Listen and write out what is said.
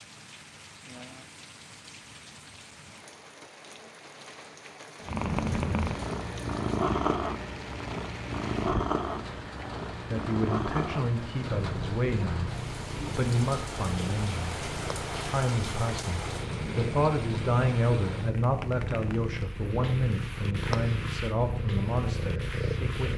That you would intentionally keep out of its way now, but you must find an engine. Time was passing. The thought of his dying elder had not left Alyosha for 1 minute from the time he set off from the monastery to take with